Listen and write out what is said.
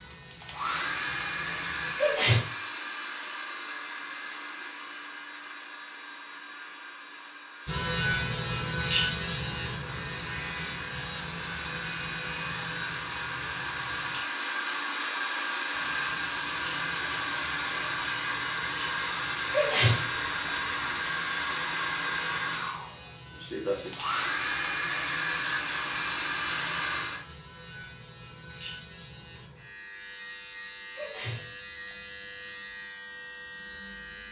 Steht das nicht.